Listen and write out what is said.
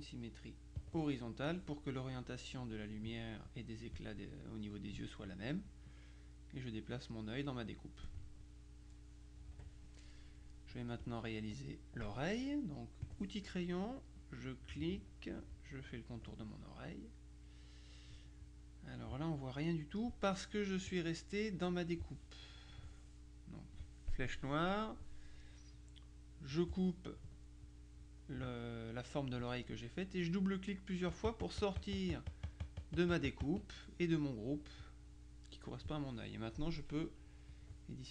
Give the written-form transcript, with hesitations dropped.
symétrie horizontale pour que l'orientation de la lumière et des éclats au niveau des yeux soit la même. Et je déplace mon œil dans ma découpe. Je vais maintenant réaliser l'oreille. Donc, outil crayon, je clique, je fais le contour de mon oreille. Alors là, on voit rien du tout parce que je suis resté dans ma découpe. Donc, flèche noire, je coupe la forme de l'oreille que j'ai faite et je double-clique plusieurs fois pour sortir de ma découpe et de mon groupe qui correspond à mon œil. Et maintenant, je peux